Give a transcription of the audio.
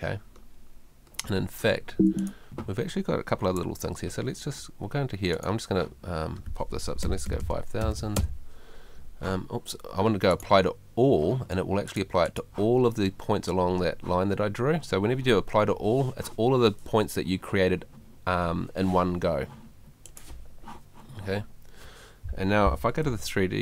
Okay. And in fact, we've actually got a couple other little things here. So we'll go into here. I'm just going to pop this up. So let's go 5,000. Oops, I want to go apply to all, and it will actually apply it to all of the points along that line that I drew. So whenever you do apply to all, it's all of the points that you created in one go. Okay. And now if I go to the 3D